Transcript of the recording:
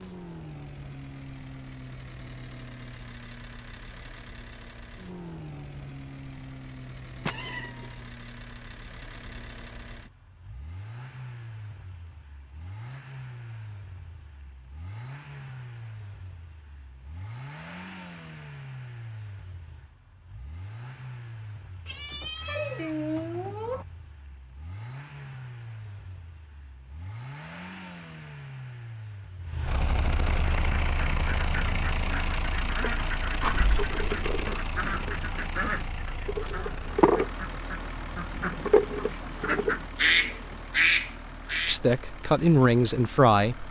Hello. Stick, cut in rings and fry.